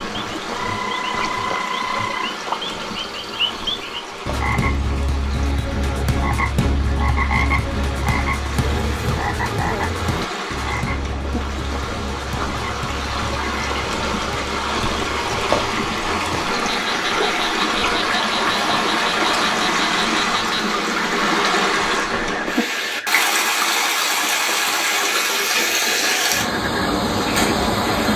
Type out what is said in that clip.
(no speech)